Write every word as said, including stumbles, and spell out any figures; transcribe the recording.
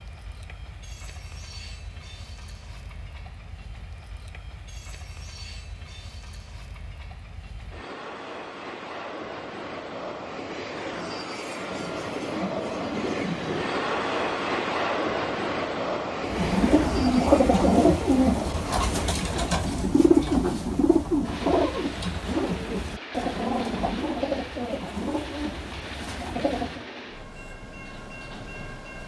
(no speech)